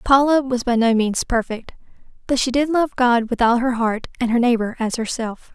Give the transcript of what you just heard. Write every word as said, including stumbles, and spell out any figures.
Paula was by no means perfect, but she did love God with all her heart and her neighbor as herself.